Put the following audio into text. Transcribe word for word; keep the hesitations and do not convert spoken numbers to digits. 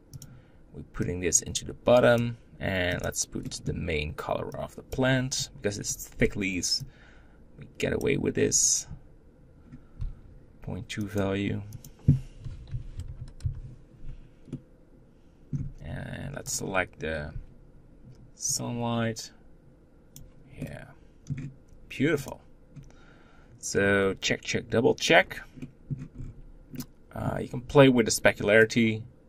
We're putting this into the bottom, and let's put the main color of the plant because it's thick leaves. We get away with this zero point two value, and let's select the sunlight. Yeah, beautiful. So check, check, double check. Uh, you can play with the specularity